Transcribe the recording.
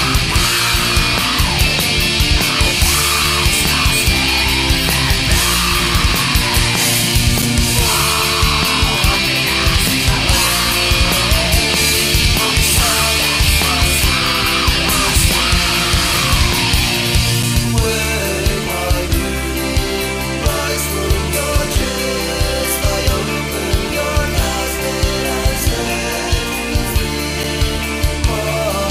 (no speech)